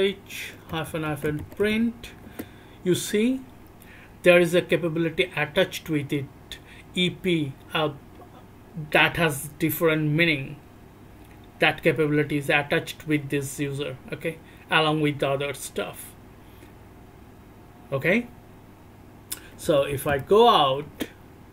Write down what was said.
h-print, you see there is a capability attached with it, EP, that has different meaning. That capability is attached with this user, okay, along with the other stuff. Okay, so if I go out